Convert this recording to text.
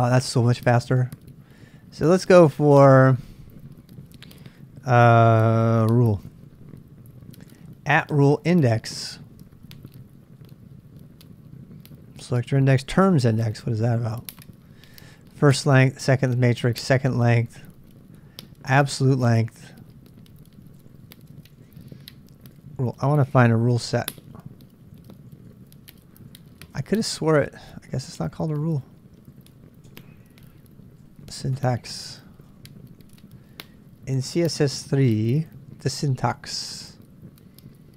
Oh, that's so much faster. So let's go for rule. @rule index. Select your index, terms index. What is that about? First length, second matrix, second length, absolute length. Rule. I want to find a rule set. I could have swore it. I guess it's not called a rule. Syntax. In CSS3, the syntax.